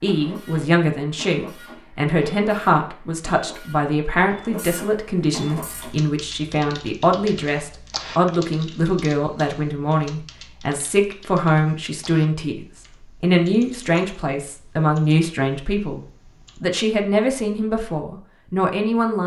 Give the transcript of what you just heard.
E was younger than she, and her tender heart was touched by the apparently desolate condition in which she found the oddly dressed, odd-looking little girl that winter morning. As sick for home, she stood in tears, in a new, strange place, among new, strange people. That she had never seen him before, nor anyone like